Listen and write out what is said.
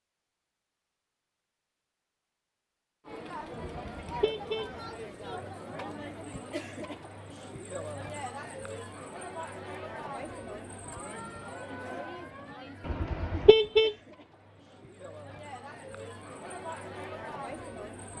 (no speech)